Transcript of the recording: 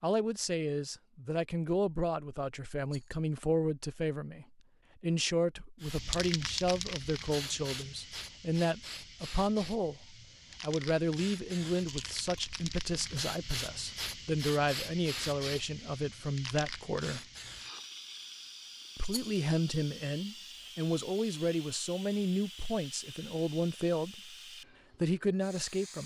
All I would say is that I can go abroad without your family coming forward to favor me. In short, with a parting shove of their cold shoulders, and that, upon the whole, I would rather leave England with such impetus as I possess than derive any acceleration of it from that quarter. Completely hemmed him in, and was always ready with so many new points if an old one failed, that he could not escape from